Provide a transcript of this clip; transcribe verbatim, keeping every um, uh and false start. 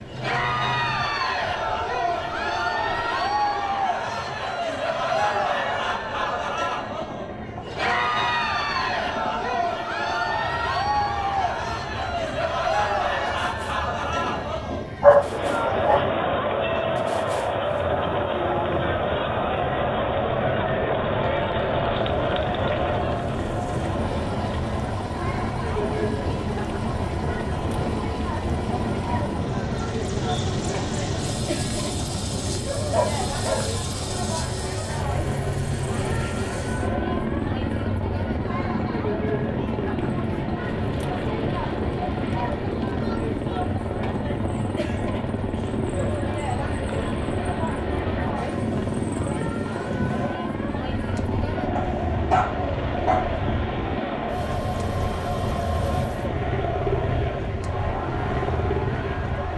(no speech)